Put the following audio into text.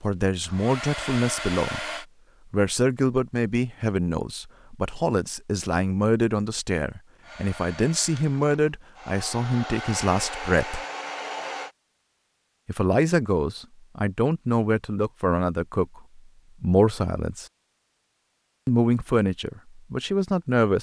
for there is more dreadfulness below. Where Sir Gilbert may be, heaven knows, but Hollis is lying murdered on the stair, and if I didn't see him murdered, I saw him take his last breath. If Eliza goes, I don't know where to look for another cook. More silence. Moving furniture, but she was not nervous.